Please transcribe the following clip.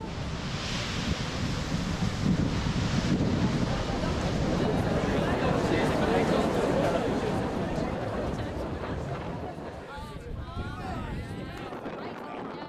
(no speech)